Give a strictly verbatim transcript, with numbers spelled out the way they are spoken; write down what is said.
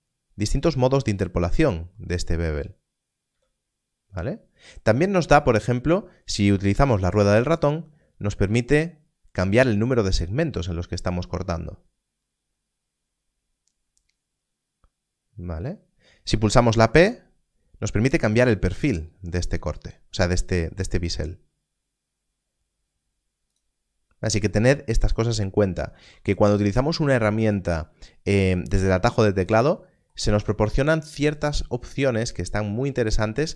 distintos modos de interpolación de este bevel. ¿Vale? También nos da, por ejemplo, si utilizamos la rueda del ratón, nos permite cambiar el número de segmentos en los que estamos cortando. ¿Vale? Si pulsamos la P, nos permite cambiar el perfil de este corte, o sea, de este, de este bisel. Así que tened estas cosas en cuenta, que cuando utilizamos una herramienta eh, desde el atajo de teclado, se nos proporcionan ciertas opciones que están muy interesantes